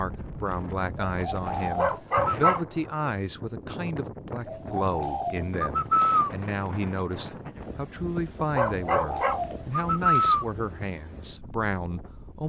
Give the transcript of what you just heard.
dark brown-black eyes on him, velvety eyes with a kind of black glow in them, and now he noticed how truly fine they were, and how nice were her hands, brown,